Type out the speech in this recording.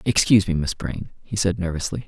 "Excuse me, Miss Brain," he said nervously.